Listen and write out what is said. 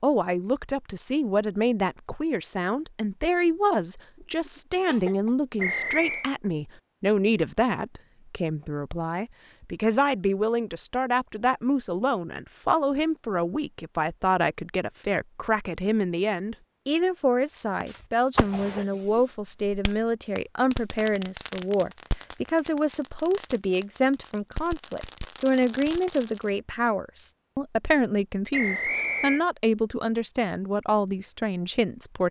Oh, I looked up to see what had made that queer sound, and there he was, just standing and looking straight at me. "No need of that," came the reply, "because I'd be willing to start after that moose alone and follow him for a week if I thought I could get a fair crack at him in the end." Even for its size, Belgium was in a woeful state of military unpreparedness for war, because it was supposed to be exempt from conflict through an agreement of the great powers. Apparently confused, and not able to understand what all these strange hints portended.